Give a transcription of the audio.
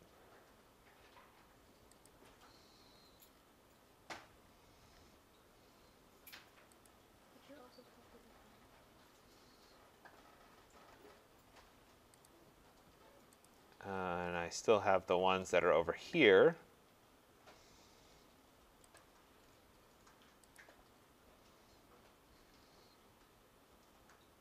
And I still have the ones that are over here.